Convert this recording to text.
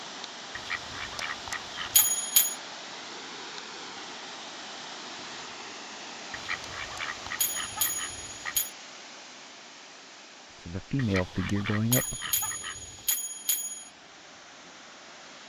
So the female figure going up.